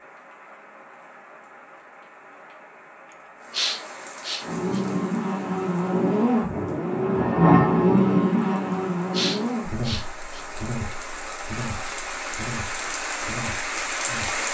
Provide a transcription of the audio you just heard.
(no speech)